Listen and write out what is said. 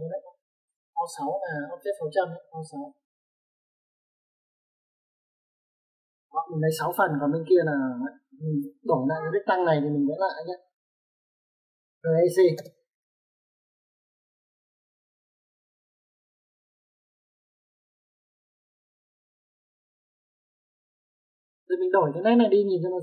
đấy. O6 là object phóng châm đấy, O6. Đó, mình lấy 6 phần, còn bên kia là mình đổi lại cái vết tăng này thì mình vẽ lại nhé. REC. Rồi mình đổi cái nét này đi nhìn cho nó